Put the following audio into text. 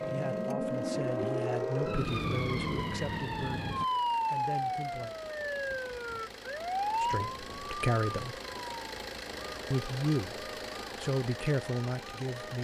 He had often said he had no pity for those who accepted burdens and then didn't like strength to carry them. With you, so be careful not to give me